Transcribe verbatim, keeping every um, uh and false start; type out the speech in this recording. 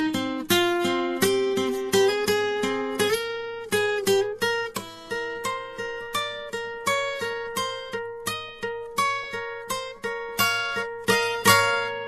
(no speech)